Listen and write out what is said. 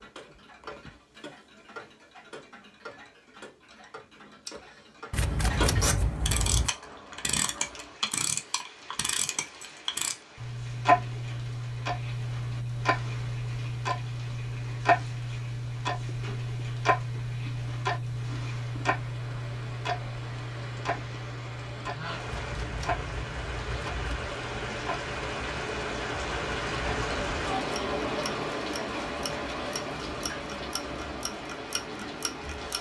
(no speech)